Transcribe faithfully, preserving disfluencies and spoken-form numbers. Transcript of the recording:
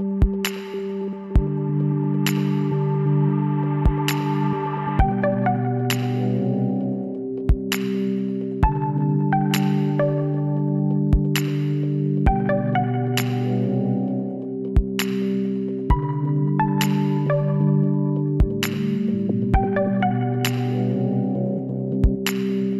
(no speech)